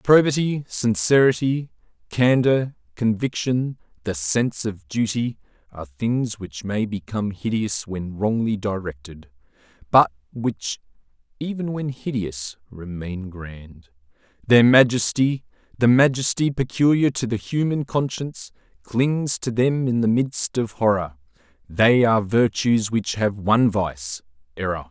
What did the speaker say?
Probity, sincerity, candour, conviction, the sense of duty are things which may become hideous when wrongly directed, but which, even when hideous, remain grand. Their majesty, the majesty peculiar to the human conscience, clings to them in the midst of horror. They are virtues which have one vice, error.